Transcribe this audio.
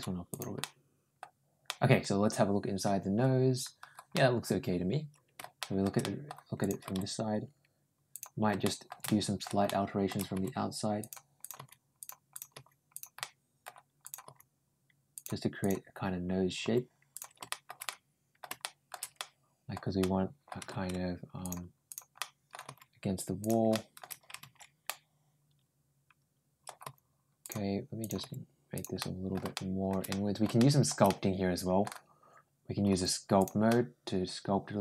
turn off a little bit. Okay, so let's have a look inside the nose. Yeah, that looks okay to me. So we look at it from this side. Might just do some slight alterations from the outside, just to create a kind of nose shape, like because we want a kind of against the wall. Okay, let me just make this a little bit more inwards. We can use some sculpting here as well. We can use a sculpt mode to sculpt it